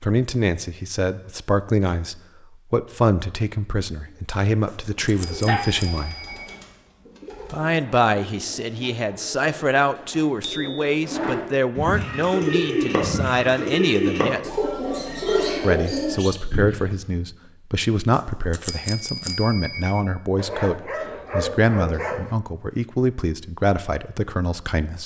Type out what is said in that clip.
Turning to Nancy, he said, with sparkling eyes, "What fun to take him prisoner and tie him up to the tree with his own fishing line." By and by, he said he had ciphered out 2 or 3 ways, but there weren't no need to decide on any of them yet. Reddy so was prepared for his news, but she was not prepared for the handsome adornment now on her boy's coat, and his grandmother and uncle were equally pleased and gratified at the colonel's kindness.